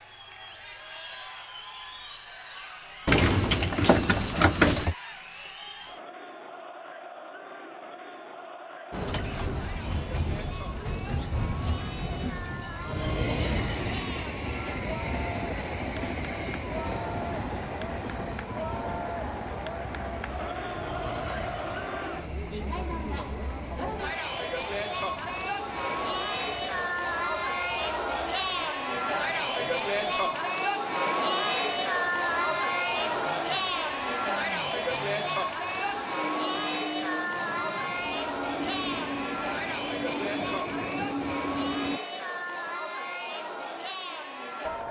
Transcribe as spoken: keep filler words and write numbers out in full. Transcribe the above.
(no speech)